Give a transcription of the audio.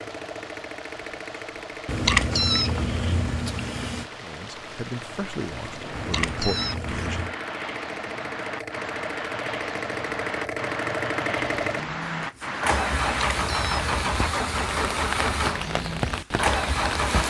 Had been freshly launched for the important information.